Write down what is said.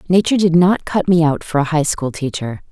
Nature did not cut me out for a high school teacher.